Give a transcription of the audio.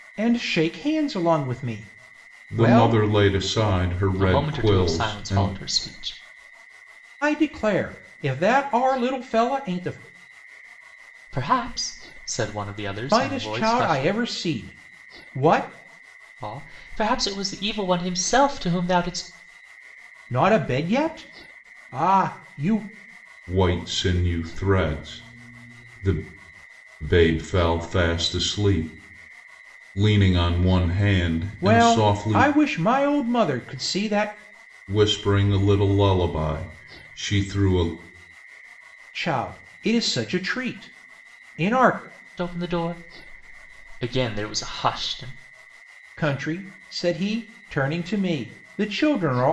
and shake hands along with me. The mother laid aside her red quills. Silence followed her speech. I declare, if that our little fella ain't the perhaps, said one of the others, finest child I ever seed. What? Oh, perhaps it was the evil one himself to whom thou didst. Not abed yet? Ah, you. White sinew threads. The babe fell fast asleep, leaning on one hand and softly. I wish my old mother could see that. Whispering a little lullaby, she threw a. Child, it is such a treat. In our. Open the door. Again there was a hushed and. Country, said he, turning to me. The children are all